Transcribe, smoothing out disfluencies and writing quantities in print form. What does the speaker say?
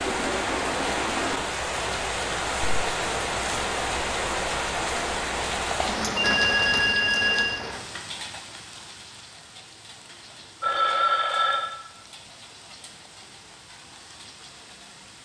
(no speech)